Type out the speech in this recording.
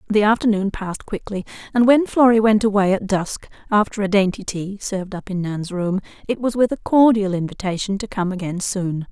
The afternoon passed quickly, and when Florrie went away at dusk, after a dainty tea served up in Nan's room, it was with a cordial invitation to come again soon.